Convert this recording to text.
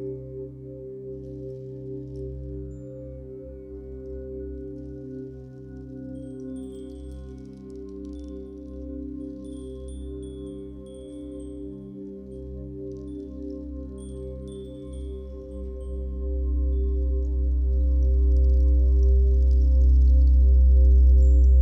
(no speech)